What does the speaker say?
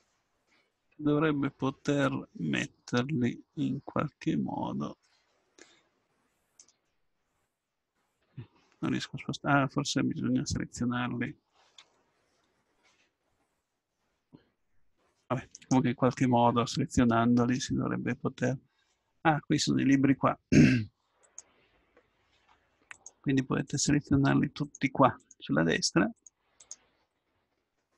Dovrebbe poter metterli in qualche modo. Non riesco a spostare, forse bisogna selezionarli. Vabbè, comunque in qualche modo selezionandoli si dovrebbe poter... Ah, qui sono i libri qua. Quindi potete selezionarli tutti qua sulla destra.